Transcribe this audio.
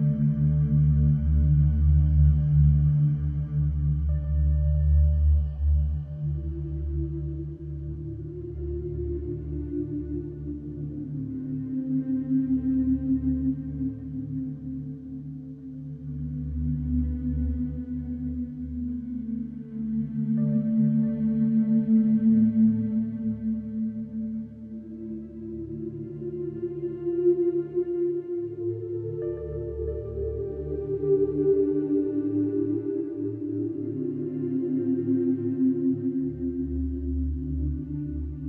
(no speech)